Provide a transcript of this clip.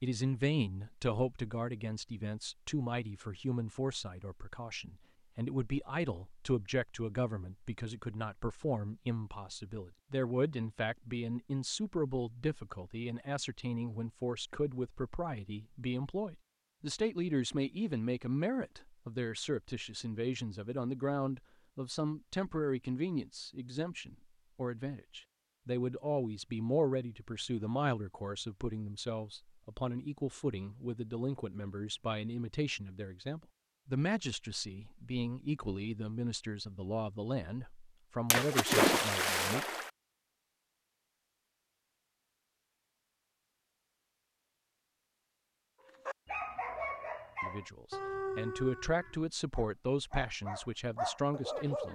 It is in vain to hope to guard against events too mighty for human foresight or precaution, and it would be idle to object to a government because it could not perform impossibility. There would, in fact, be an insuperable difficulty in ascertaining when force could with propriety be employed. The state leaders may even make a merit of their surreptitious invasions of it on the ground of some temporary convenience, exemption, or advantage. They would always be more ready to pursue the milder course of putting themselves upon an equal footing with the delinquent members by an imitation of their example. The magistracy, being equally the ministers of the law of the land, from whatever source it might emanate, individuals, and to attract to its support those passions which have the strongest influence